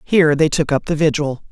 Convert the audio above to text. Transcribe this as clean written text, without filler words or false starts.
Here they took up the vigil.